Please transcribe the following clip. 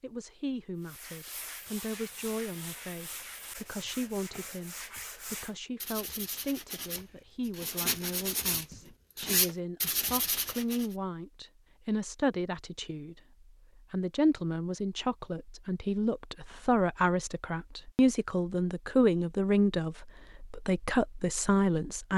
It was he who mattered, and there was joy on her face, because she wanted him, because she felt instinctively that he was like no one else. She was in a soft, clinging white, in a studied attitude, and the gentleman was in chocolate, and he looked a thorough aristocrat, musical than the cooing of the ringdove, but they cut this silence